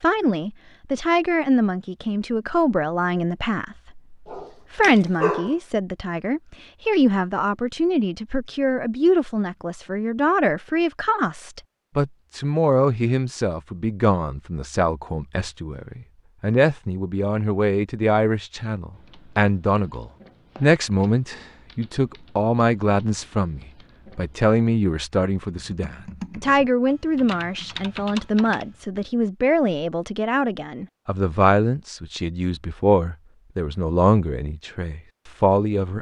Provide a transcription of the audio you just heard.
Finally, the tiger and the monkey came to a cobra lying in the path. "Friend monkey," said the tiger, "here you have the opportunity to procure a beautiful necklace for your daughter, free of cost." But tomorrow he himself would be gone from the Salcombe estuary, and Ethne would be on her way to the Irish Channel and Donegal. Next moment, you took all my gladness from me by telling me you were starting for the Sudan. The tiger went through the marsh and fell into the mud so that he was barely able to get out again. Of the violence which she had used before, there was no longer any trace. The folly of her